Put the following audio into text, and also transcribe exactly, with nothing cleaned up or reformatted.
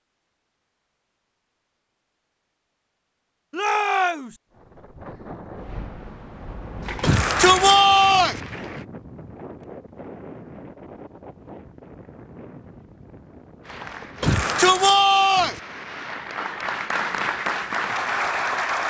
Loose! Come on! Come on!